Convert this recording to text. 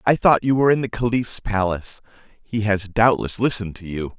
I thought you were in the Caliph's palace. He has doubtless listened to you.